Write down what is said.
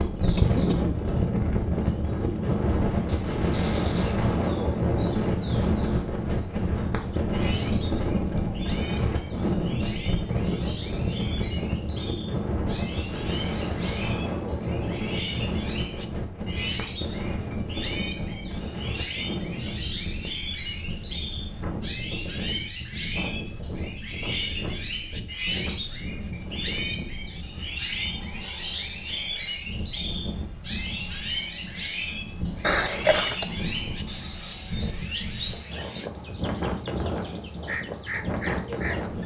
(no speech)